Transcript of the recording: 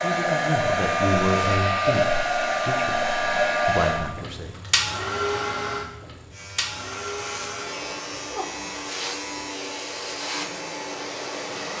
Who didn't know that you were a, teacher? The Black Panther said.